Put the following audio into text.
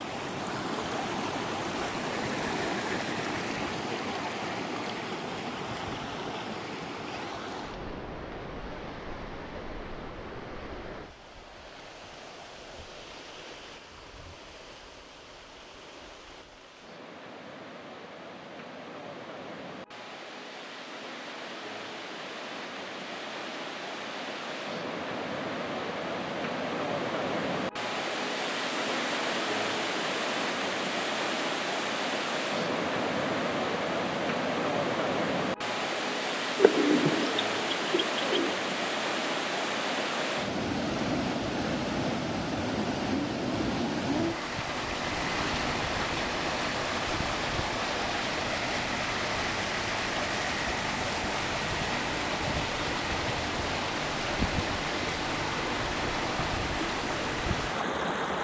(no speech)